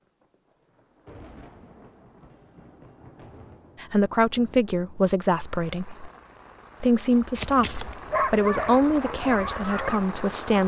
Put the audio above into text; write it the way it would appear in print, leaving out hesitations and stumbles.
and the crouching figure was exasperating. Things seemed to stop, but it was only the carriage that had come to a standstill.